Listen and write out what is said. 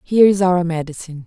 Here is our medicine.